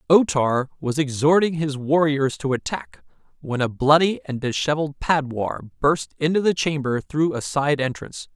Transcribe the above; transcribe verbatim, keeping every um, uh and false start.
Otar was exhorting his warriors to attack when a bloody and disheveled Padwar burst into the chamber through a side entrance.